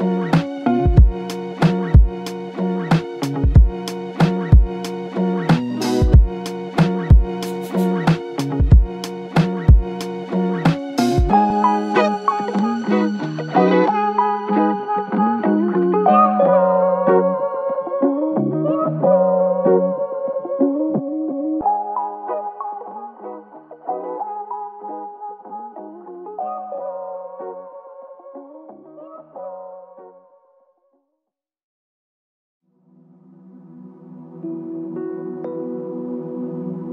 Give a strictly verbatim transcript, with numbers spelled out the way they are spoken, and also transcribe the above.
(no speech)